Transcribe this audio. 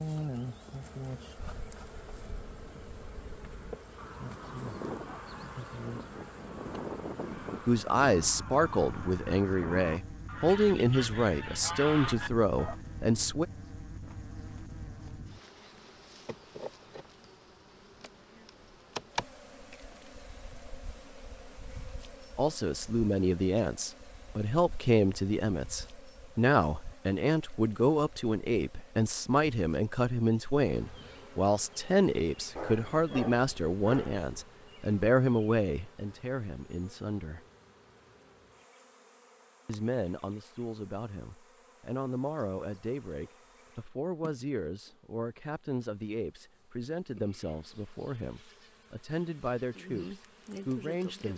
whose eyes sparkled with angry ray, holding in his right a stone to throw, and also slew many of the ants. But help came to the emmets. Now an ant would go up to an ape and smite him and cut him in twain, whilst 10 apes could hardly master one ant, and bear him away and tear him in sunder. His men on the stools about him. And on the morrow at daybreak, the 4 wazirs, or captains of the apes, presented themselves before him, attended by their troops, who ranged themselves